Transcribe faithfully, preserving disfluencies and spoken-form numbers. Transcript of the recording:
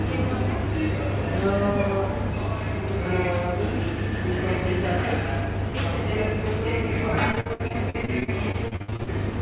(no speech)